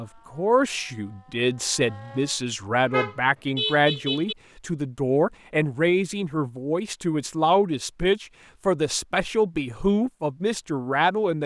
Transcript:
"Of course you did," said Mrs. Rattle, backing gradually to the door and raising her voice to its loudest pitch for the special behoof of Mr. Rattle and